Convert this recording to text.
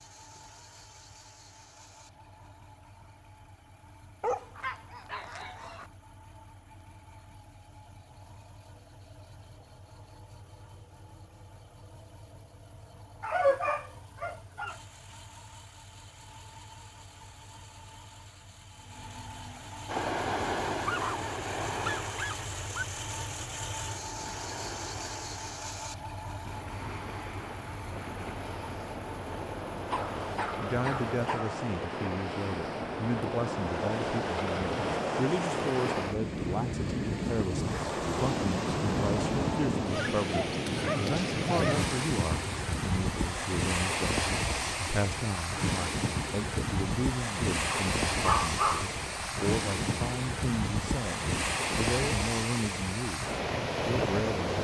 Died the death of a saint a few years later, amid the blessings of all the people who died. Religious wars that led to laxity and carelessness, drunkenness and vice were fearfully prevalent. And that's far after you are, and you will learn as well. Pass down to life, like that you will live and live in the or like the fine things you say, for they are more learned than you. Your bread and